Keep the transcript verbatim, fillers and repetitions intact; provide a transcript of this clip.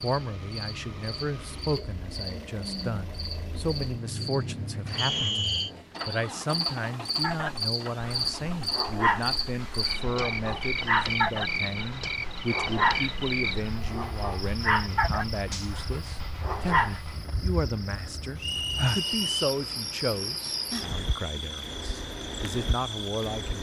Formerly, I should never have spoken as I have just done. So many misfortunes have happened to me, but I sometimes do not know what I am saying. You would not then prefer a method, resumed D'Artagnan, which would equally avenge you while rendering the combat useless? Tell me, you are the master. It could be so if you chose, cried Aramis. Is it not a warlike and